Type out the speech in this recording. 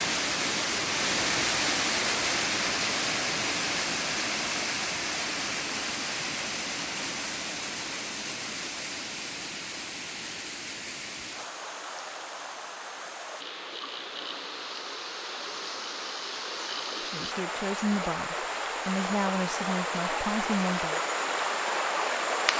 We're closing the bar and is now on a signal for passing on by.